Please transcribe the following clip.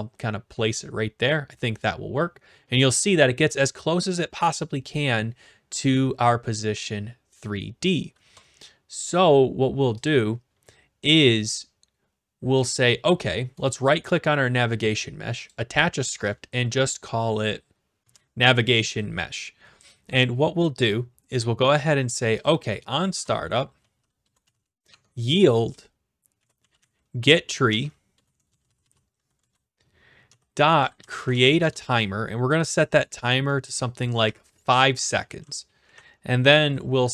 I'll kind of place it right there. I think that will work. And you'll see that it gets as close as it possibly can to our position 3D. So what we'll do is we'll say, okay, let's right click on our navigation mesh, attach a script, and just call it navigation mesh. And what we'll do is we'll go ahead and say, okay, on startup, yield get tree dot create a timer, and we're going to set that timer to something like 5 seconds. And then we'll